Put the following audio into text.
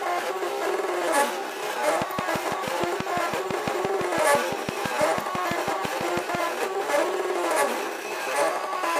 (no speech)